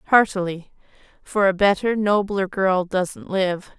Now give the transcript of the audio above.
heartily, for a better, nobler girl doesn't live.